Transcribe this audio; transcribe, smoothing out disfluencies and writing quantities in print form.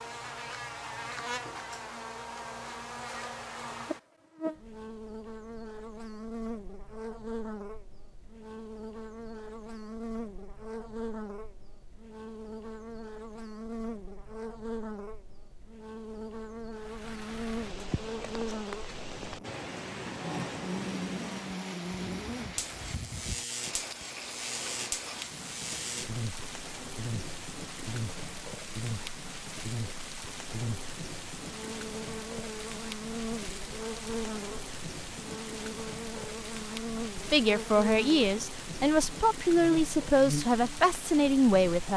Figure for her years, and was popularly supposed to have a fascinating way with her.